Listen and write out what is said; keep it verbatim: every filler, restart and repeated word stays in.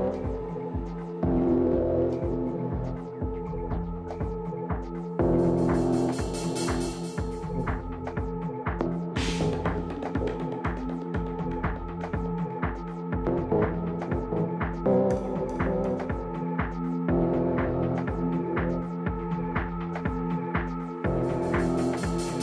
(no speech)